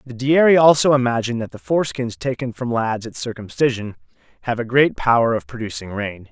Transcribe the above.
The Dieri also imagine that the foreskins taken from lads at circumcision have a great power of producing rain.